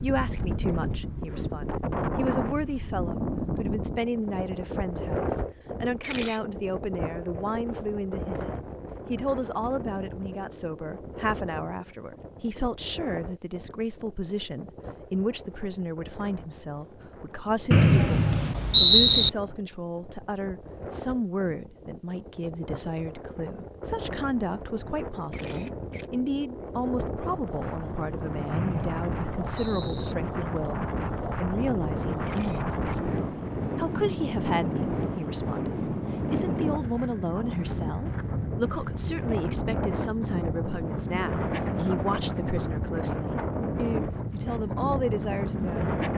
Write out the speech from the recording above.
"You ask me too much," he responded. He was a worthy fellow who had been spending the night at a friend's house, and on coming out into the open air the wine flew into his head. He told us all about it when he got sober, half an hour afterward. He felt sure that the disgraceful position in which the prisoner would find himself would cause him to revolt, to lose his self-control, to utter some word that might give the desired clue. Such conduct was quite possible, indeed almost probable on the part of a man endowed with considerable strength of will and realizing the imminence of his peril. "How could he have had me?" he responded. "Isn't the old woman alone in her cell?" Lecoq certainly expected some sign of repugnance now, and he watched the prisoner closely. "You tell them all they desire to know,